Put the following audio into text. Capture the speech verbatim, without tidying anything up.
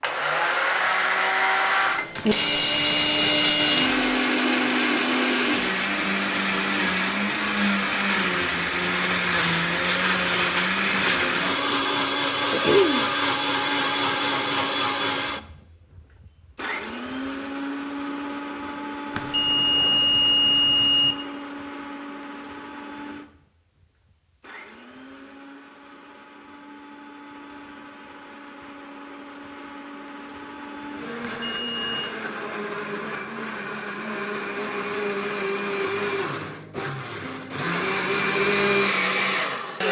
(no speech)